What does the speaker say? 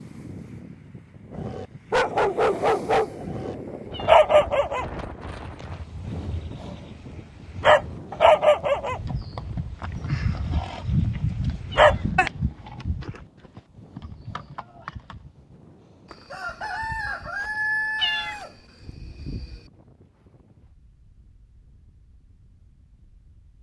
(no speech)